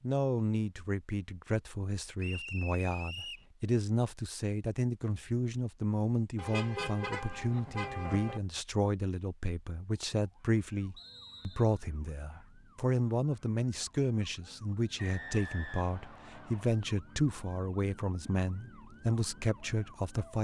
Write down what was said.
No need to repeat the dreadful history of the Noyade. It is enough to say that in the confusion of the moment Yvonne found opportunity to read and destroy the little paper, which said briefly, "What brought him there." For in one of the many skirmishes in which he had taken part, he ventured too far away from his men and was captured after fighting